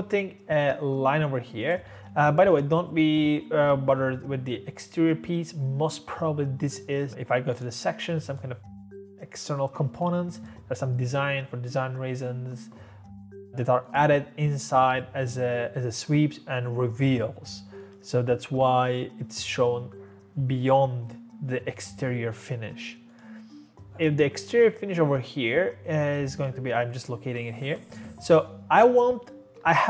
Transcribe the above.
putting a line over here. By the way, don't be bothered with the exterior piece. Most probably this is, if I go to the section, some kind of external components. There's some design for design reasons that are added inside as a sweeps and reveals. So that's why it's shown beyond the exterior finish. If the exterior finish over here is going to be, I'm just locating it here. So I have